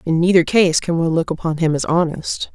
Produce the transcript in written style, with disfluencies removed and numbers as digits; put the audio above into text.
In neither case can one look upon him as honest.